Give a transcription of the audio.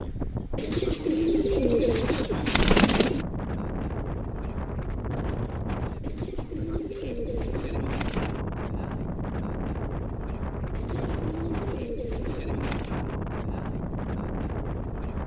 (no speech)